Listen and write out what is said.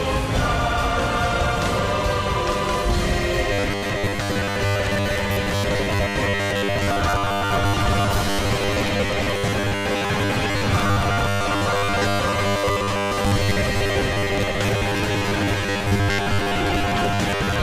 (no speech)